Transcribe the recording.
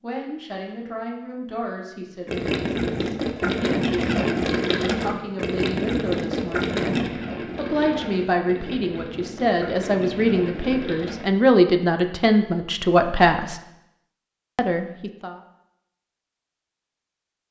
when, shutting the drawing-room doors, he said wearily, "We were talking of Lady Linlithgow this morning. Oblige me by repeating what you said, as I was reading the papers, and really did not attend much to what passed." Better, he thought.